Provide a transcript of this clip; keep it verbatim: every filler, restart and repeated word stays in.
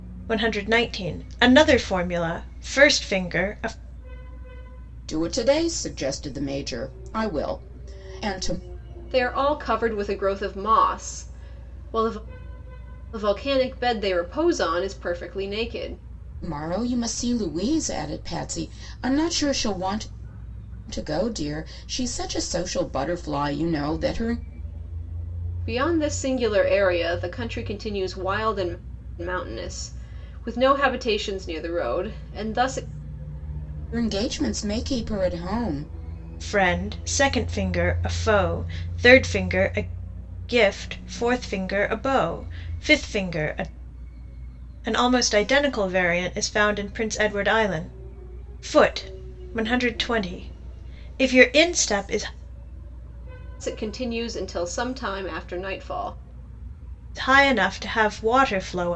one hundred nineteen. Another formula. First finger of... Do it today, suggested the Major. I will. And to... They are all covered with a growth of moss, while the, the volcanic bed they repose on is perfectly naked. Tomorrow you must see Louise, added Patsy. I'm not sure she'll want to go, dear. She's such a social butterfly, you know, that her... Beyond this singular area, the country continues wild and mountainous, with no habitations near the road, and thus... Her engagements may keep her at home. Friend, second finger, a foe, third finger, a gift, fourth finger, a bow, fifth finger, a... An almost identical variant is found in Prince Edward Island. Foot, one hundred twenty. If your instep is... It continues until some time after nightfall. High enough to have water flow